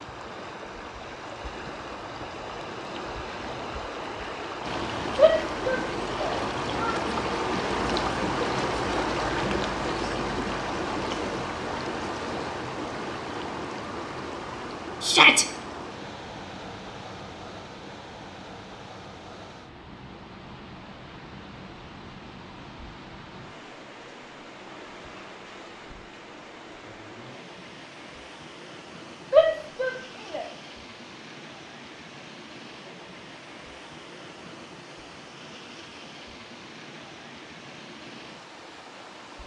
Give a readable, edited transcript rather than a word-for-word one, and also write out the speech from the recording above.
Shit!